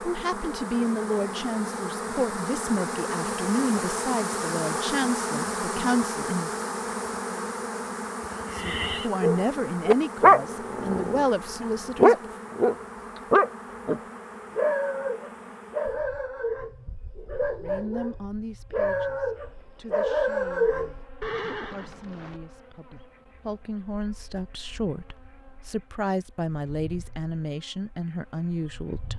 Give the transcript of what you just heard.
Who happened to be in the Lord Chancellor's court this smoky afternoon besides the Lord Chancellor, the Council, who are never in any cause, and the well of solicitors? Read them on these pages to the shame of parsimonious public. Tulkinghorn stopped short, surprised by my lady's animation and her unusual tone.